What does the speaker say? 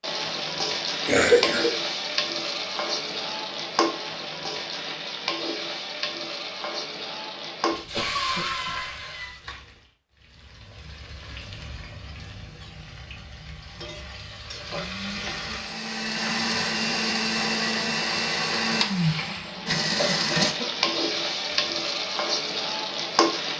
(no speech)